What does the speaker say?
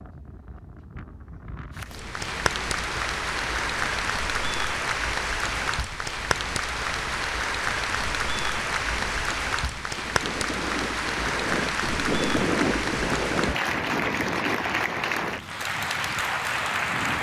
(no speech)